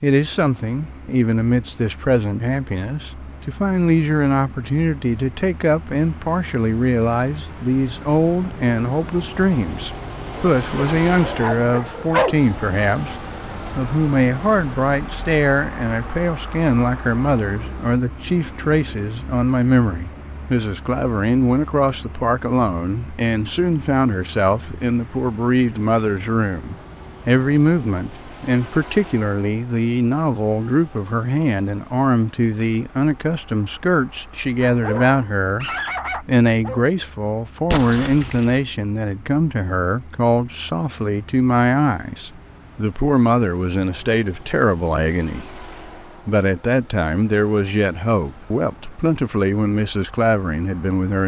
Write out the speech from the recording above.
It is something, even amidst this present happiness, to find leisure and opportunity to take up and partially realize these old and hopeless dreams. Puss was a youngster of 14 perhaps, of whom a hard bright stare and a pale skin like her mother's are the chief traces on my memory. Mrs. Clavering went across the park alone, and soon found herself in the poor bereaved mother's room. Every movement, and particularly the novel droop of her hand and arm to the unaccustomed skirts she gathered about her, in a graceful forward inclination that had come to her, called softly to my eyes. The poor mother was in a state of terrible agony, but at that time there was yet hope. Wept plentifully when Mrs. Clavering had been with her